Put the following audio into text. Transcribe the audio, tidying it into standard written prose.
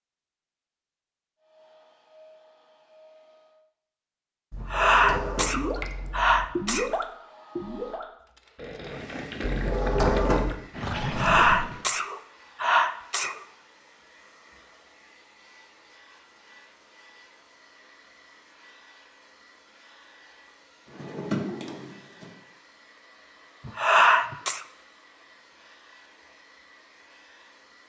(no speech)